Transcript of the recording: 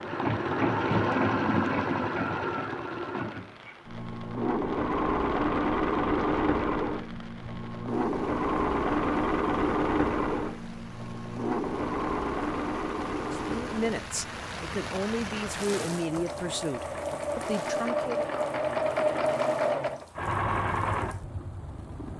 Minutes. It could only be through immediate pursuit. But the truncated